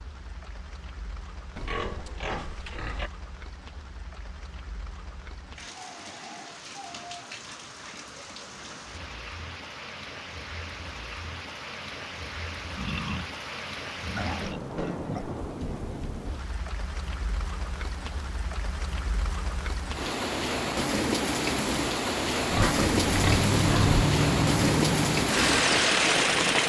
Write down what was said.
(no speech)